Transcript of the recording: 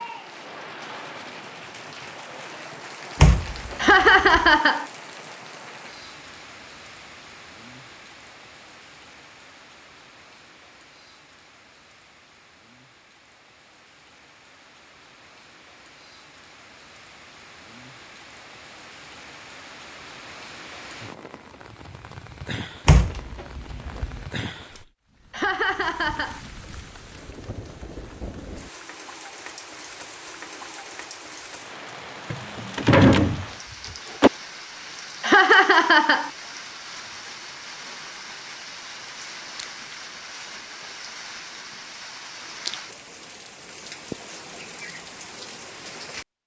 (no speech)